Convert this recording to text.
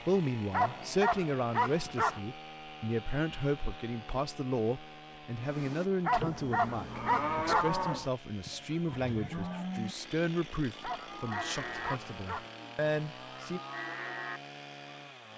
Bill, meanwhile, circling around restlessly in the apparent hope of getting past the law and having another encounter with Mike, expressed himself in a stream of language which drew stern reproof from the shocked constable. Man, see...